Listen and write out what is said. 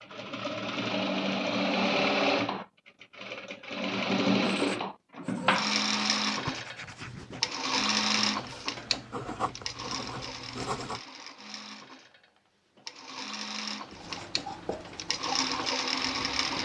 (no speech)